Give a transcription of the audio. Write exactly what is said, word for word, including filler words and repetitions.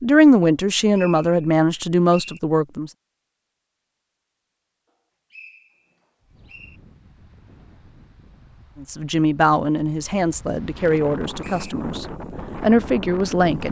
During the winter, she and her mother had managed to do most of the work themselves. Of Jimmy Bowen and his hand sled to carry orders to customers, and her figure was lank and